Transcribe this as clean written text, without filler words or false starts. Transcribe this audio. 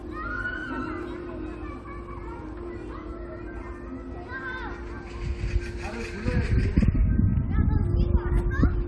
(no speech)